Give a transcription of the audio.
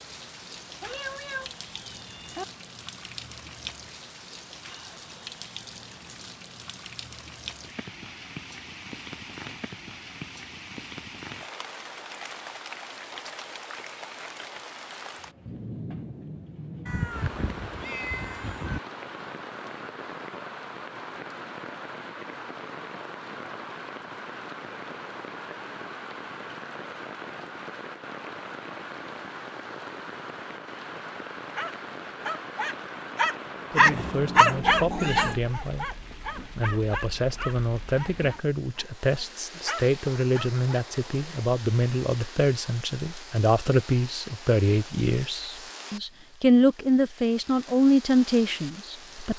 It is the first and most populous of the empire, and we are possessed of an authentic record which attests the state of religion in that city about the middle of the 3rd century, and after a peace of 38 years. Can look in the face not only temptations, but